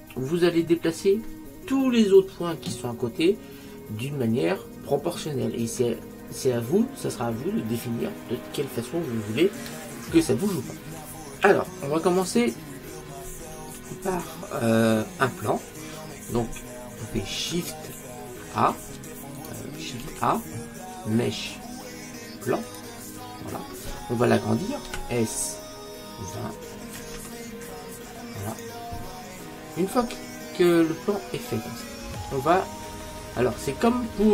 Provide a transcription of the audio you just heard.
vous allez déplacer tous les autres points qui sont à côté d'une manière proportionnelle. Et c'est à vous, ça sera à vous de définir de quelle façon vous voulez que ça bouge ou pas. Alors, on va commencer par un plan. Donc, on fait Shift A, Mèche, plan. Voilà. On va l'agrandir. S20. Voilà. Une fois que le plan est fait, on va... Alors, c'est comme pour